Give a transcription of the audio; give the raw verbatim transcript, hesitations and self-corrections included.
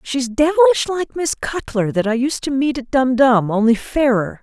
She's devilish like Miss Cutler that I used to meet at Dum Dum, only fairer.